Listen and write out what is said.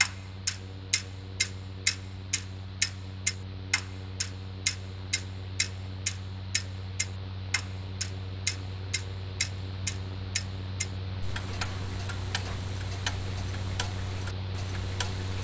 (no speech)